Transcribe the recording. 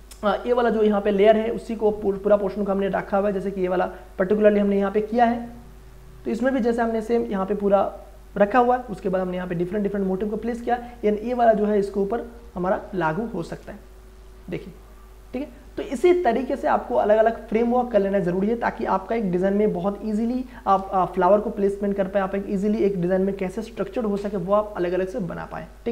ये वाला जो यहाँ पे लेयर है उसी को पूरा पोर्शन को हमने रखा हुआ है, जैसे कि ये वाला पर्टिकुलरली हमने यहाँ पे किया है। तो इसमें भी जैसे हमने सेम यहाँ पे पूरा रखा हुआ है, उसके बाद हमने यहाँ पे डिफरेंट मोटिव को प्लेस किया, यानी ये वाला जो है इसके ऊपर हमारा लागू हो सकता है। देखिए ठीक है, तो इसी तरीके से आपको अलग अलग फ्रेमवर्क कर लेना जरूरी है, ताकि आपका एक डिज़ाइन में बहुत इजीली आप फ्लावर को प्लेसमेंट कर पाए, आप एक इजीली एक डिज़ाइन में कैसे स्ट्रक्चर्ड हो सके वो आप अलग अलग से बना पाए।